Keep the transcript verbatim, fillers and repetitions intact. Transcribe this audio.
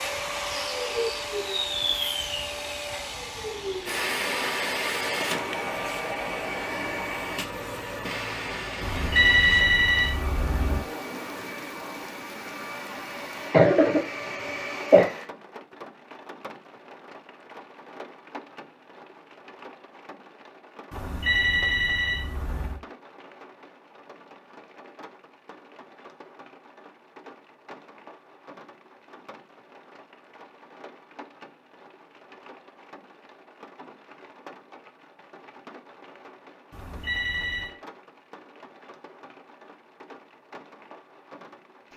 (no speech)